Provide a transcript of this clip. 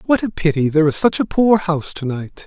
What a pity there is such a poor house tonight.